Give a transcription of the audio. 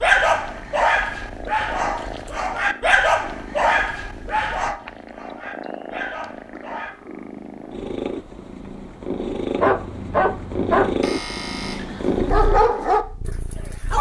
(no speech)